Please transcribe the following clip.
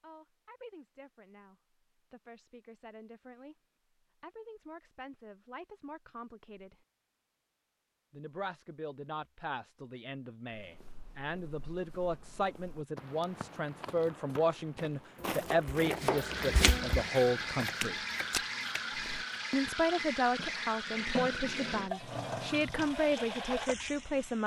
Oh, everything's different now, the first speaker said indifferently. Everything's more expensive. Life is more complicated. The Nebraska bill did not pass till the end of May, and the political excitement was at once transferred from Washington to every district of the whole country. In spite of her delicate health and poor twisted body, she had come bravely to take her true place among